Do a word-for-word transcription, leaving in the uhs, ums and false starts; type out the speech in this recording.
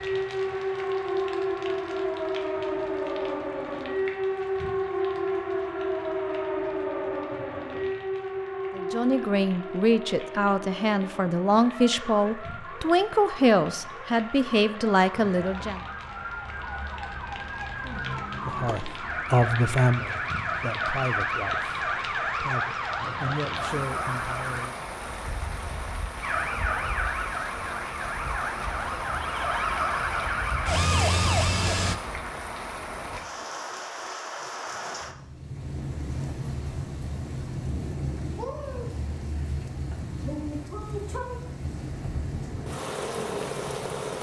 Johnny Green reached out a hand for the long fishpole. Twinkleheels had behaved like a little gentleman. The hearth of the family, that private life, private, and yet so entirely.